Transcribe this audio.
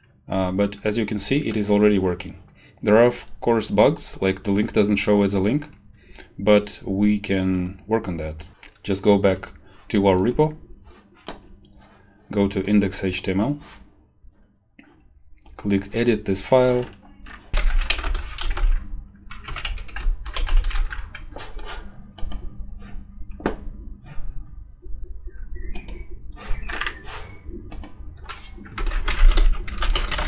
but as you can see, it is already working. There are of course bugs, like the link doesn't show as a link, but we can work on that. Just go back to our repo, go to index.html, click edit this file,